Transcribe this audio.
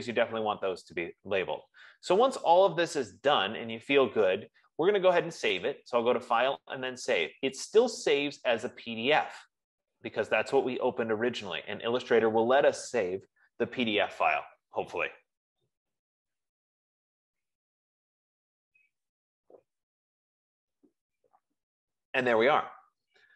you definitely want those to be labeled. So once all of this is done and you feel good, we're going to go ahead and save it. So I'll go to File and then Save. It still saves as a PDF because that's what we opened originally, and Illustrator will let us save the PDF file, hopefully. And there we are.